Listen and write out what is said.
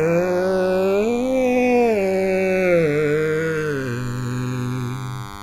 (no speech)